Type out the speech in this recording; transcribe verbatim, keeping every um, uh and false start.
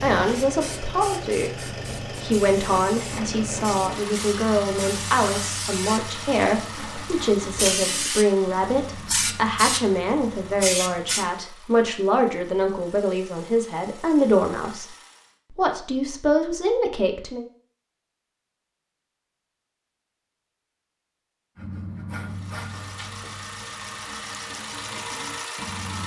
And this apology, he went on as he saw a little girl named Alice, a March hare, which is a sort of spring rabbit, a hatchaman with a very large hat, much larger than Uncle Wiggily's on his head, and the Dormouse. What do you suppose was in the cake to me?